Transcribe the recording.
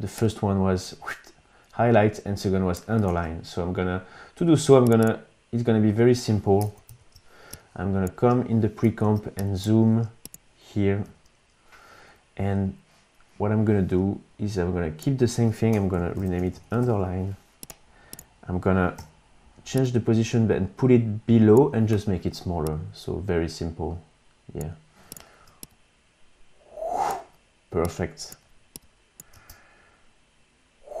The first one was highlight and second was underline. So it's gonna be very simple. I'm gonna come in the pre-comp and zoom here. And what I'm gonna do is I'm gonna keep the same thing. I'm gonna rename it underline. I'm gonna change the position and put it below and just make it smaller. So very simple. Yeah. Perfect.